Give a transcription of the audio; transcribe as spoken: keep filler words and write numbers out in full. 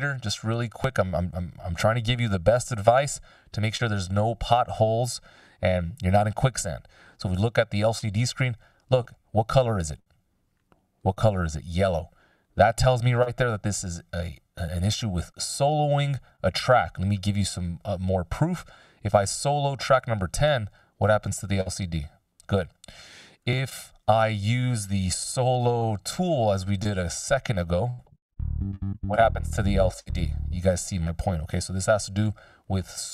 Just really quick, I'm, I'm, I'm trying to give you the best advice to make sure there's no potholes and you're not in quicksand. So if we look at the L C D screen, look, what color is it? What color is it? Yellow. That tells me right there that this is a, an issue with soloing a track. Let me give you some uh, more proof. If I solo track number ten, what happens to the L C D? Good. If I use the solo tool as we did a second ago, what happens to the L C D? You guys see my point, okay? So this has to do with